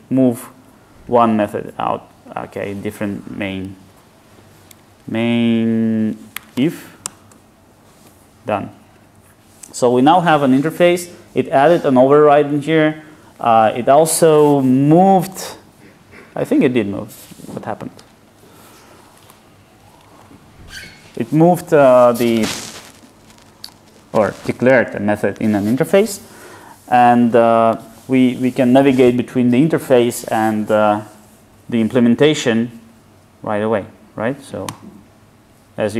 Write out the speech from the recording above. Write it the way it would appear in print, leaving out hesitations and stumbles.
move one method out. Okay, different main if, done. So we now have an interface. It added an override in here. It also moved, I think it did move. What happened? It moved or declared a method in an interface, and we can navigate between the interface and the implementation right away, right? So as you